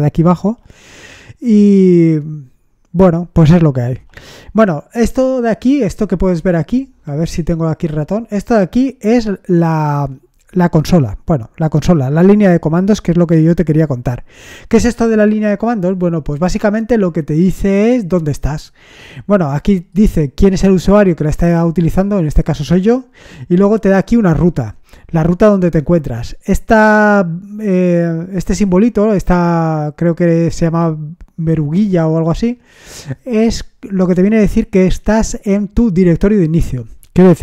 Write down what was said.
de aquí abajo. Y bueno, pues es lo que hay. Bueno, esto de aquí, esto que puedes ver aquí, a ver si tengo aquí el ratón, esto de aquí es la consola. Bueno, la consola, la línea de comandos, que es lo que yo te quería contar. ¿Qué es esto de la línea de comandos? Bueno, pues básicamente lo que te dice es dónde estás. Bueno, aquí dice quién es el usuario que la está utilizando, en este caso soy yo, y luego te da aquí una ruta, la ruta donde te encuentras. Este simbolito, creo que se llama veruguilla o algo así, es lo que te viene a decir que estás en tu directorio de inicio. Quiero decir,